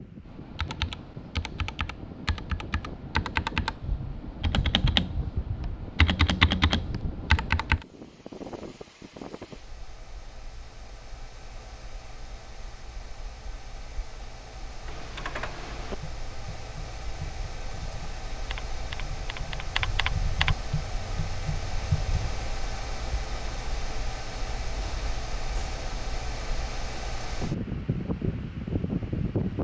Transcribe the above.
(no speech)